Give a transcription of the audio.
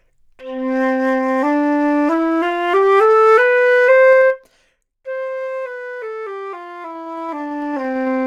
(no speech)